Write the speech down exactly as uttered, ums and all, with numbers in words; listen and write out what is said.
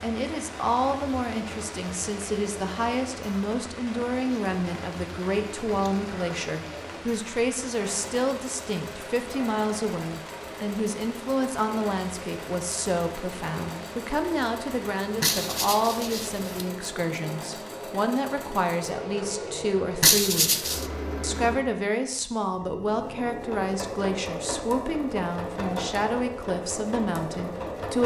And it is all the more interesting since it is the highest and most enduring remnant of the Great Tuolumne Glacier, whose traces are still distinct fifty miles away, and whose influence on the landscape was so profound. We come now to the grandest of all the Yosemite excursions, one that requires at least two or three weeks. Discovered a very small but well-characterized glacier swooping down from the shadowy cliffs of the mountain